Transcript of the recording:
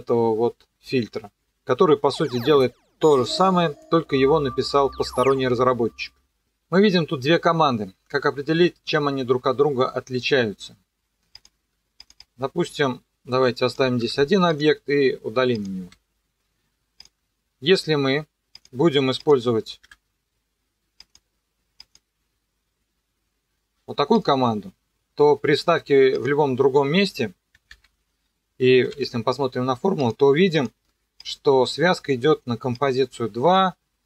этого вот фильтра, который по сути делает то же самое, только его написал посторонний разработчик. Мы видим тут две команды. Как определить, чем они друг от друга отличаются? Допустим, давайте оставим здесь один объект и удалим его. Если мы будем использовать вот такую команду, то при ставке в любом другом месте, и если мы посмотрим на формулу, то увидим, что связка идет на композицию 2,